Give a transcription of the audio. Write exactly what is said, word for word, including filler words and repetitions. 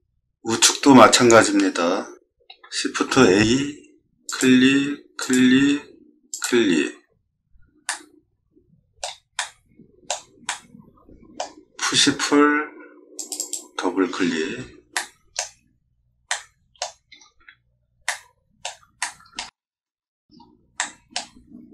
우측도 마찬가지입니다. Shift A, 클릭, 클릭, 클릭. 푸시풀, 더블 클릭.